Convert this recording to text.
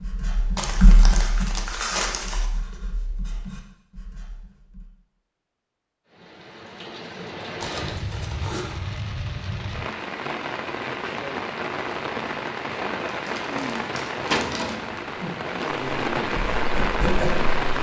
(no speech)